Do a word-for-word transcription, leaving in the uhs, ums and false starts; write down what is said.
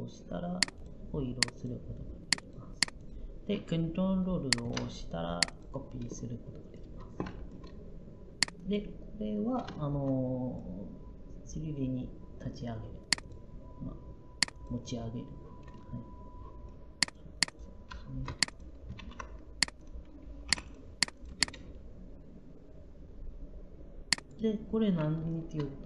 押したらを移動することができます。で、コントロールを押したらコピーすることができます。で、これは、あのー、スリーディー に立ち上げる。まあ、持ち上げる。はい。そうですね。で、これ何っていう